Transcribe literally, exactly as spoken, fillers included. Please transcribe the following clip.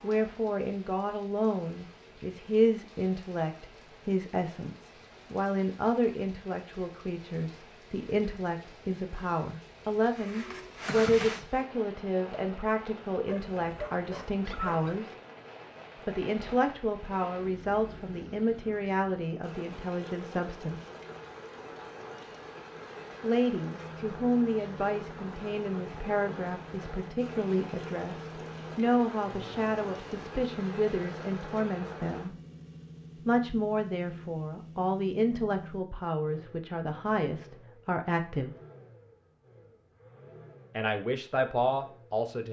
Wherefore in God alone is his intellect, his essence, while in other intellectual creatures the intellect is a power. eleven. Whether the speculative and practical intellect are distinct powers, but the intellectual power results from the immateriality of the intelligent substance. Ladies, to whom the advice contained in this paragraph is particularly addressed, know how the shadow of suspicion withers and torments them. Much more, therefore, all the intellectual powers which are the highest are active. And I wish thy paw also to